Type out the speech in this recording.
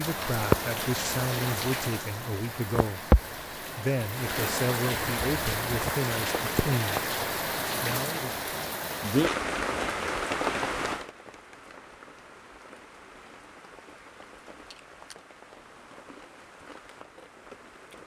the craft at which soundings were taken a week ago. Then it was several feet open with thinners between.